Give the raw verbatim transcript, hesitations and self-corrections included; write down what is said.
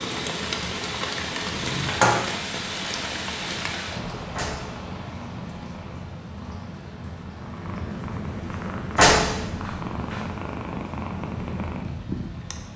(no speech)